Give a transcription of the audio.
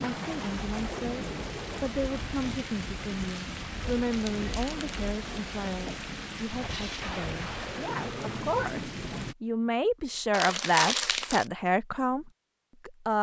asking Antoine said, but they would come differently from you, remembering all the cares and trials you have had to bear. "Of course, you may be sure of that," said Harry calmly.